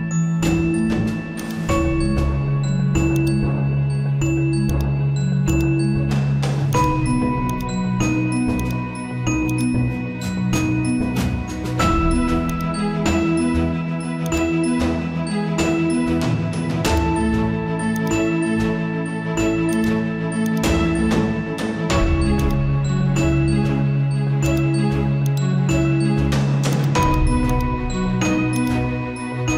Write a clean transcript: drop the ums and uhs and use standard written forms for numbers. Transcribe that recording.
(no speech)